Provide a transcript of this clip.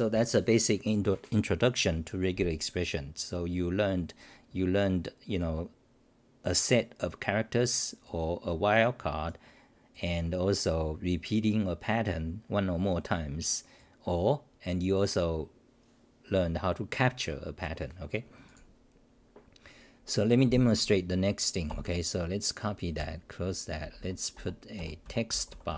So that's a basic introduction to regular expression. So you learned, a set of characters or a wildcard, and also repeating a pattern one or more times, and you also learned how to capture a pattern. Okay. So let me demonstrate the next thing. Okay. So let's copy that, close that. Let's put a text box.